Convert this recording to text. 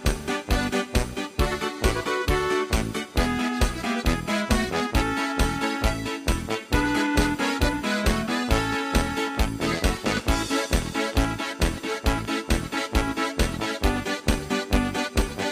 (no speech)